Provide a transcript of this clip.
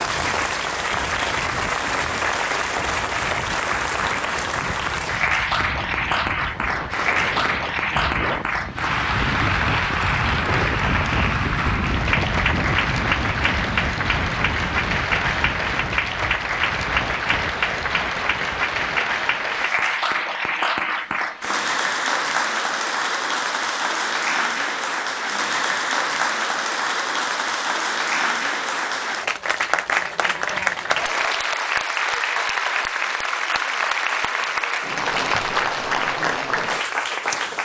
(no speech)